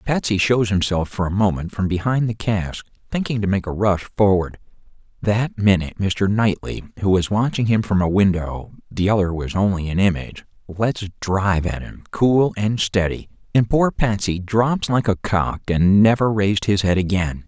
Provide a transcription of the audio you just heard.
Patsy shows himself for a moment from behind the cask, thinking to make a rush forward. That minute, Mr. Knightley, who was watching him from a window, the other was only an image, lets drive at him, cool and steady, and poor Patsy drops like a cock and never raised his head again.